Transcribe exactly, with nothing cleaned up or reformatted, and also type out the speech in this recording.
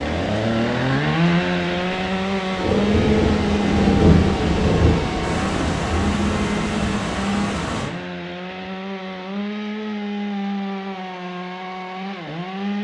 (no speech)